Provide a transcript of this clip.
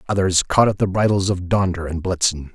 Others caught at the bridles of Donder and Blitzen.